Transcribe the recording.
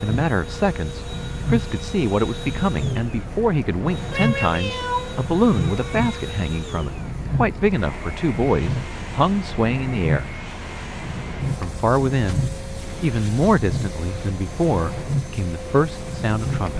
In a matter of seconds, Chris could see what it was becoming, and before he could wink 10 times, a balloon with a basket hanging from it, quite big enough for 2 boys, hung swaying in the air. From far within, even more distantly than before, came the first sound of trumpets.